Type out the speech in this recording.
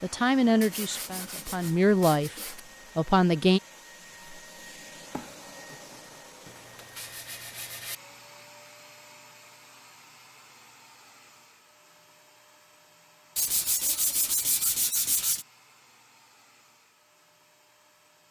The time and energy spent upon mere life, upon the gain.